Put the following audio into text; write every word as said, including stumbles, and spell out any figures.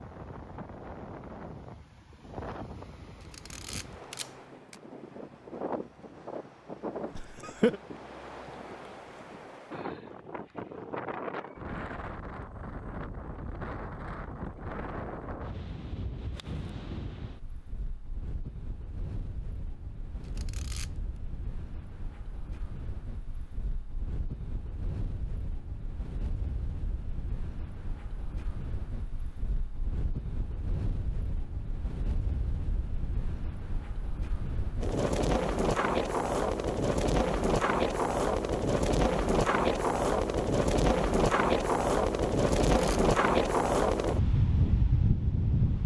(no speech)